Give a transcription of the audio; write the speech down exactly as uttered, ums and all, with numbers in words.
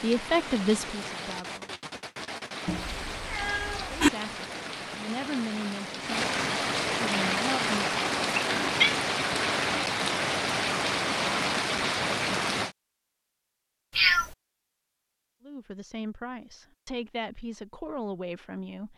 The effect of this piece of travel. Exactly. Whenever many mention something, blue for the same price. Take that piece of coral away from you,